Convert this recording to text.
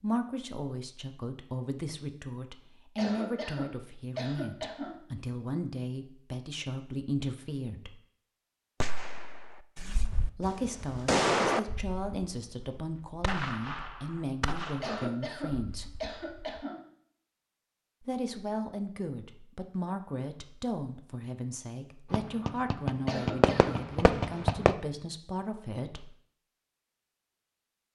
Margaret always chuckled over this retort and never tired of hearing it, until one day Betty sharply interfered. Lucky Star as the child insisted upon calling her and Maggie were firm friends. That is well and good, but Margaret, don't, for heaven's sake, let your heart run away with your head when it comes to the business part of it.